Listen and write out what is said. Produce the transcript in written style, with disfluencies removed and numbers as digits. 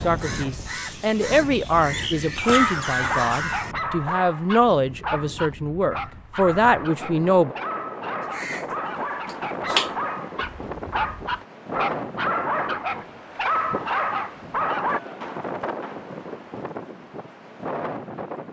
Socrates, and every art is appointed by God to have knowledge of a certain work. For that which we know